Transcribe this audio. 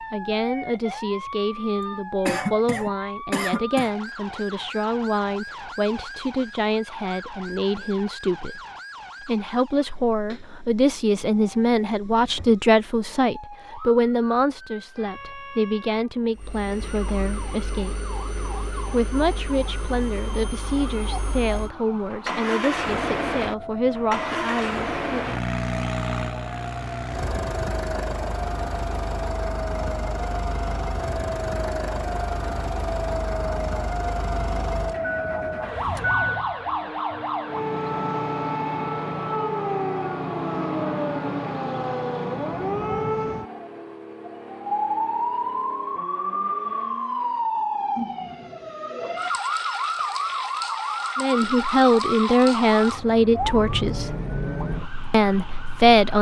Again Odysseus gave him the bowl full of wine, and yet again, until the strong wine went to the giant's head and made him stupid. In helpless horror, Odysseus and his men had watched the dreadful sight, but when the monster slept, they began to make plans for their escape. With much rich plunder, the besiegers sailed homewards, and Odysseus set sail for his rocky island. Men who held in their hands lighted torches and fed on